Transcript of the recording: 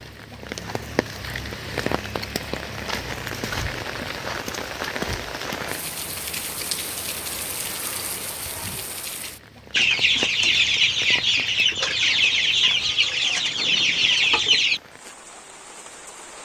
(no speech)